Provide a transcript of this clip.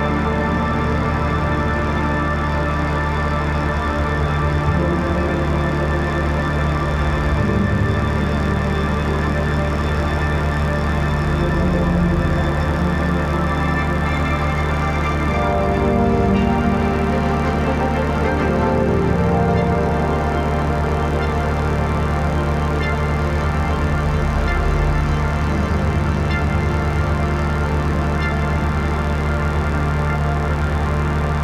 (no speech)